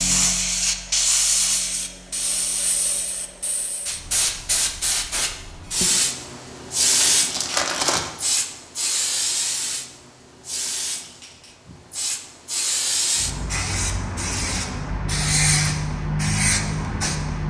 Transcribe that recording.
(no speech)